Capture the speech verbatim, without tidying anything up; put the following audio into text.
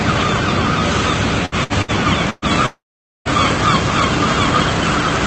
(no speech)